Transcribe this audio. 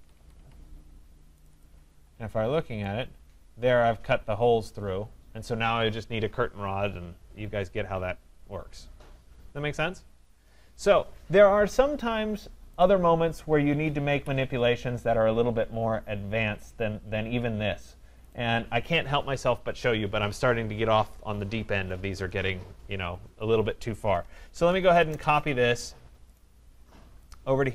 And if I'm looking at it, there I've cut the holes through. And so now I just need a curtain rod, and you guys get how that works. Does that make sense? So there are sometimes other moments where you need to make manipulations that are a little bit more advanced than even this. And I can't help myself but show you, but I'm starting to get off on the deep end of these are getting, a little bit too far. So let me go ahead and copy this over to